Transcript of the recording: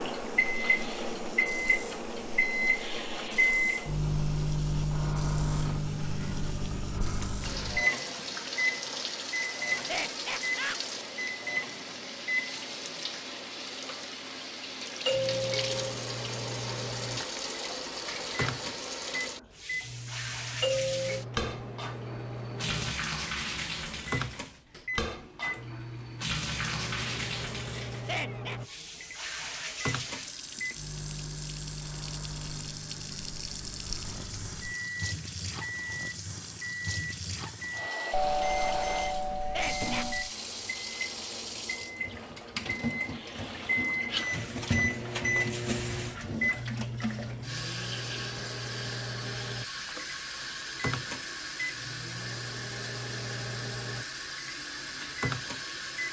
(no speech)